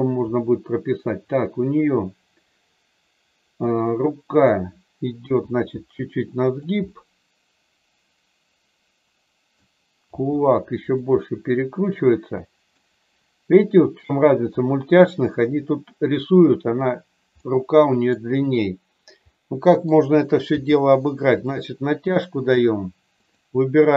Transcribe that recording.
можно будет прописать. Так, у нее рука идет, значит, чуть-чуть на сгиб. Кулак еще больше перекручивается. Видите, вот в чем разница мультяшных? Они тут рисуют, рука у нее длиннее. Ну как можно это все дело обыграть? Значит, натяжку даем, выбираем.